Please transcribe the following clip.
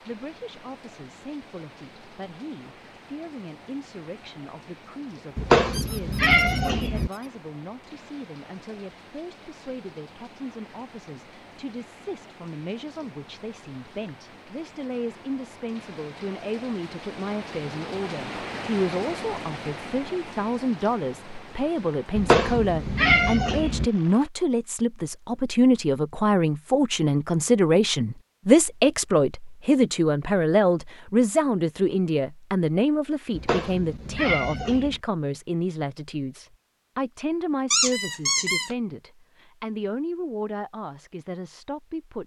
The British officers sent for Lafitte, but he, fearing an insurrection of the crews of the privateers, found it advisable not to see them until he had first persuaded their captains and officers to desist from the measures on which they seemed bent. This delay is indispensable to enable me to put my affairs in order. He was also offered $30,000, payable at Pensacola, and urged him not to let slip this opportunity of acquiring fortune and consideration. This exploit, hitherto unparalleled, resounded through India, and the name of Lafitte became the terror of English commerce in these latitudes. I tender my services to defend it, and the only reward I ask is that a stop be put